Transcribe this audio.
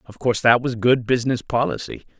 Of course, that was good business policy.